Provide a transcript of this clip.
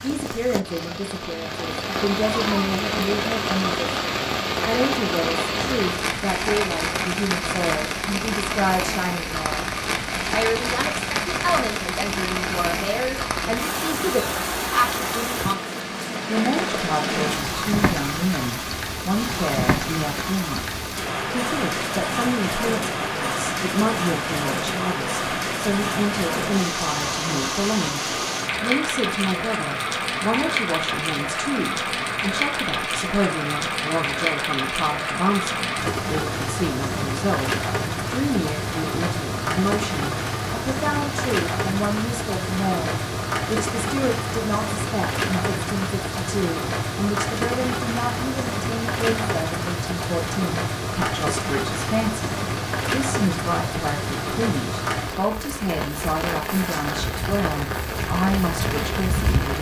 Disappearances and disappearances have been designated a movement and resistance. Adding to this, truth, that great light of the human soul, can be described shining there. Entirely unexpected element has entered into our affairs, and this is the actively confident. The marriage proposed two young women, one fair and the other not. He thinks that from the appearance of the case, it might be a female childless, so he entered and inquired to whom it belonged. Then he said to my brother, why don't you wash your hands too? And checked it out, supposing that there was a joke on the part of the bouncer, though he could see nothing result. Drew near and little, emotion, a profound truth and one useful to know, which the spirits did not suspect in 1662, and which the Brethren did not even attain glimpse of in 1814. Catch-all Scrooge's fancy. This seems right to our conclusion. Bobbed his head and sidled up and down the ship's ground. I must reach Gracie.